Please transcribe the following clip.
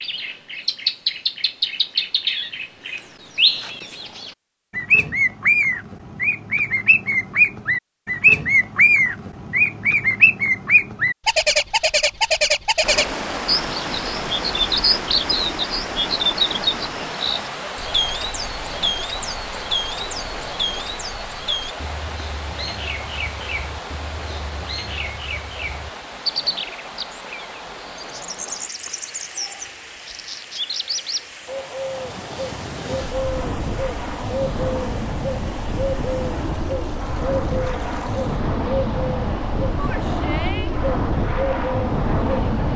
Poor Shay.